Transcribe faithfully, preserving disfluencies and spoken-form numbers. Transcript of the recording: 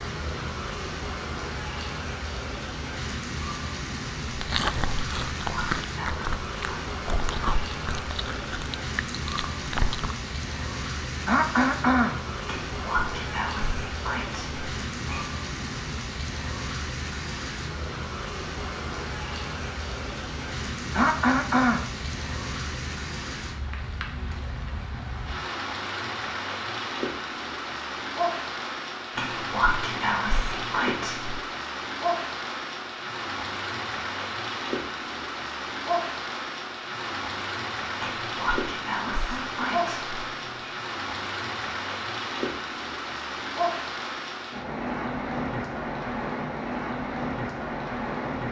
Want to know a secret? Want to know a secret? Want to know a secret?